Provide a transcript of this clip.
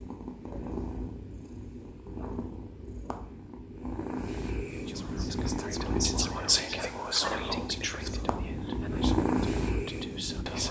Didn't want to say anything more, so I didn't want to do so.